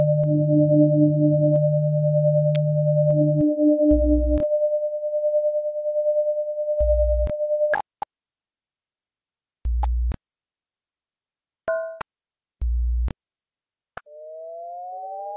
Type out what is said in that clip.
(no speech)